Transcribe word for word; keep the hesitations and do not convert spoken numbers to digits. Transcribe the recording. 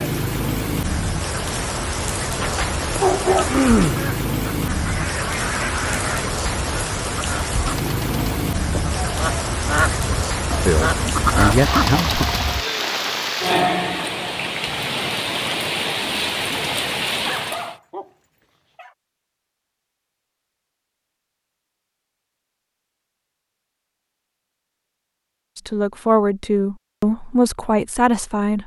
Phil, you get the house. To look forward to, was quite satisfied.